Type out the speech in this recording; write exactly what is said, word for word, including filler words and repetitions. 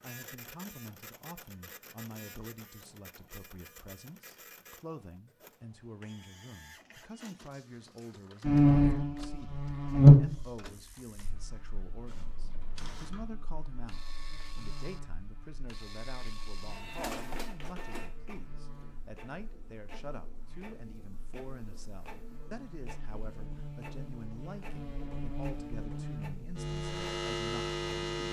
I have been complimented often on my ability to select appropriate presents, clothing, and to arrange a room. A cousin five years older was in the seat, and M O was feeling his sexual organs. His mother called him out. In the daytime, the prisoners are let out into a long hall and do much as they please. At night, they are shut up, two and even four in a cell. That it is, however, a genuine liking in altogether too many instances, I do not